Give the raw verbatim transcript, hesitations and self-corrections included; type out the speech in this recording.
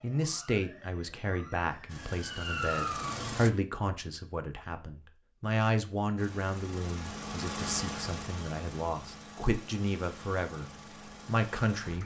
In this state I was carried back and placed on a bed, hardly conscious of what had happened. My eyes wandered round the room, as if to seek something that I had lost. Quit Geneva for ever! My country!